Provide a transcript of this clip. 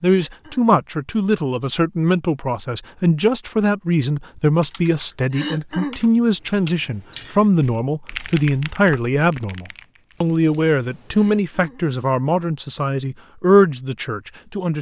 There is too much or too little of a certain mental process, and just for that reason there must be a steady and continuous transition from the normal to the entirely abnormal. Only aware that too many factors of our modern society urge the Church to undertake